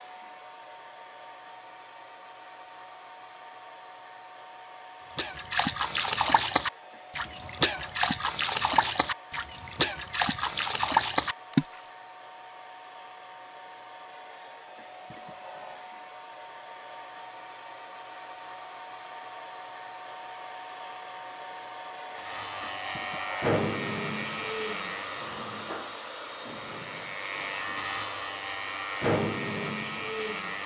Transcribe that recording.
(no speech)